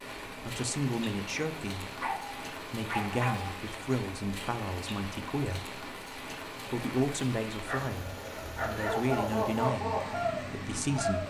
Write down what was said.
After a single miniature thee, making gown with frills and fallals mighty queer. For the autumn days are flying, and there's really no denying that the season